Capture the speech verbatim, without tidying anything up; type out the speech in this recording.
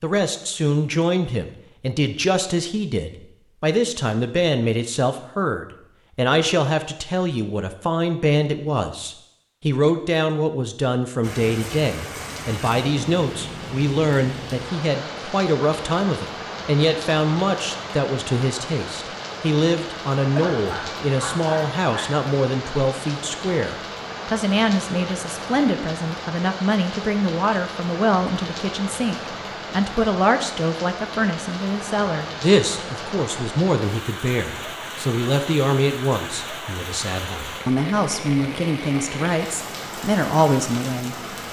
The rest soon joined him and did just as he did. By this time the band made itself heard, and I shall have to tell you what a fine band it was. He wrote down what was done from day to day, and by these notes we learned that he had quite a rough time of it, and yet found much that was to his taste. He lived on a knoll in a small house not more than twelve feet square. Cousin Anne has made us a splendid present of enough money to bring the water from the well into the kitchen sink, and to put a large stove like a furnace into his cellar. This, of course, was more than he could bear, so we left the army at once, and with a sad heart. On the house, when we're getting things to rights, men are always in the way.